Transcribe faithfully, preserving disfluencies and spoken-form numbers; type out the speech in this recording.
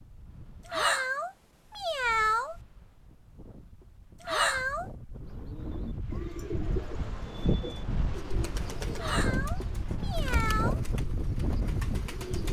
(no speech)